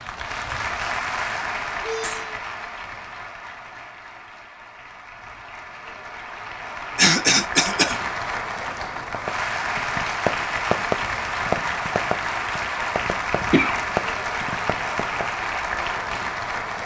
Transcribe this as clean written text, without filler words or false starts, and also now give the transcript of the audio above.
(no speech)